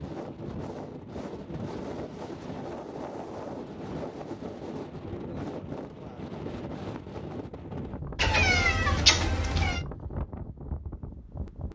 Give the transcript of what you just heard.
(no speech)